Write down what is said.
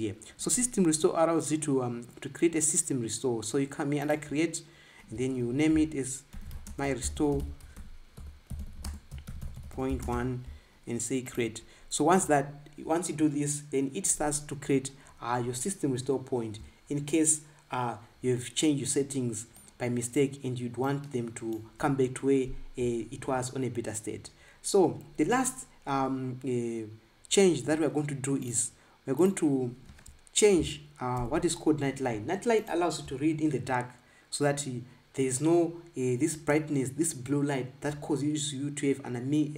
here. So system restore allows you to create a system restore. So you come here and I create, and then you name it as my restore .1 and say create. So once you do this, then it starts to create your system restore point in case you've changed your settings by mistake and you'd want them to come back to where it was on a beta state. So the last change that we're going to do is we're going to change what is called night light. Night light allows you to read in the dark so that there is no this brightness, this blue light that causes you to have an